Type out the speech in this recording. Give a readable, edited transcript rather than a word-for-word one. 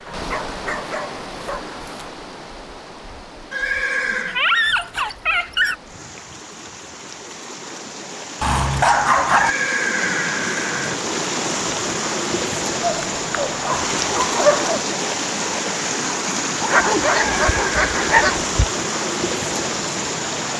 (no speech)